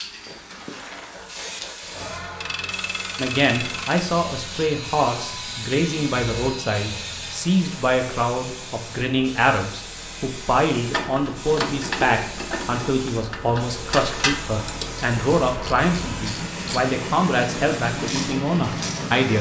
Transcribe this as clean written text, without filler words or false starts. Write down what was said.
Again, I saw a stray horse grazing by the roadside, seized by a crowd of grinning Arabs who piled on the poor beast's back until he was almost crushed to earth and rode off triumphantly while their comrades held back the weeping owner.